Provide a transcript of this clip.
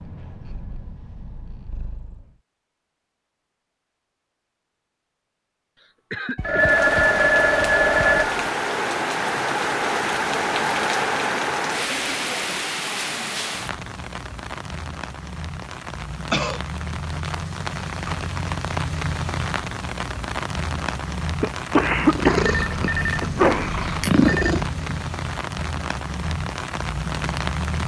(no speech)